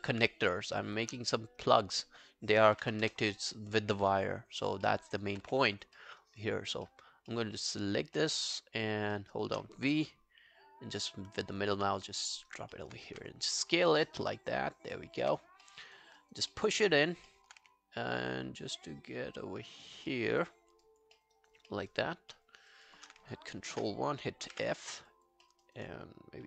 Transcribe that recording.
connectors. I'm making some plugs. They are connected with the wire, so that's the main point here. So I'm going to select this and hold down V, and just with the middle mouse just drop it over here and scale it like that. There we go. Just push it in, and just to get over here like that, hit Control 1, hit F, and maybe